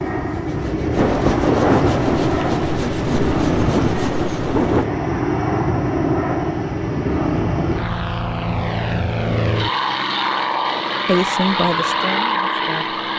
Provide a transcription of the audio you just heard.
Pacing by the stern of the